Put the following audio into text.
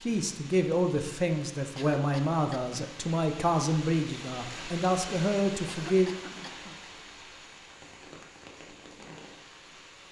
She used to give all the things that were my mother's to my cousin Brigida and ask her to forgive.